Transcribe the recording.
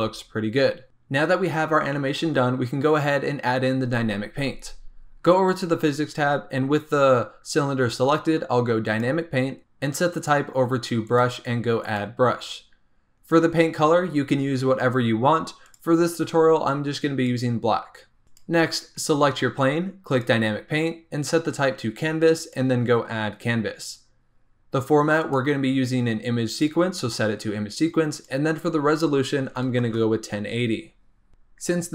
Looks pretty good. Now that we have our animation done, we can go ahead and add in the dynamic paint. Go over to the physics tab, and with the cylinder selected, I'll go dynamic paint and set the type over to brush and go add brush. For the paint color, you can use whatever you want. For this tutorial, I'm just going to be using black. Next, select your plane, click dynamic paint, and set the type to canvas, and then go add canvas. The format, we're going to be using an image sequence, so set it to image sequence, and then for the resolution, I'm going to go with 1080. Since